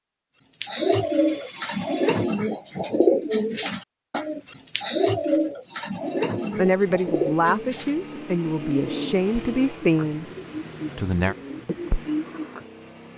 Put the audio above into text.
Then everybody will laugh at you, and you will be ashamed to be seen. To the